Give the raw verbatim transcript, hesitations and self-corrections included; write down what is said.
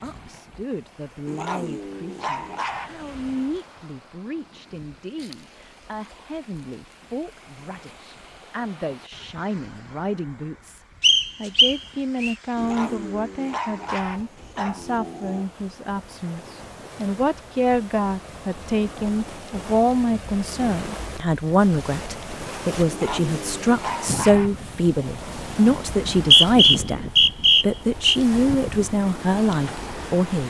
up stood the blithe creature. How neatly breeched indeed! A heavenly forked radish, and those shining riding boots. I gave him an account of what I had done and suffered in his absence, and what care God had taken of all my concern. I had one regret. It was that she had struck so feebly. Not that she desired his death, but that she knew it was now her life or his.